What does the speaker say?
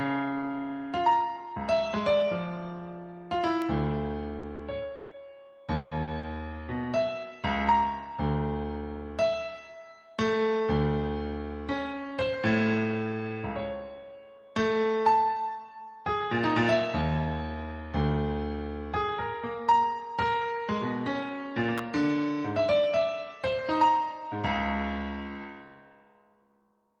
(no speech)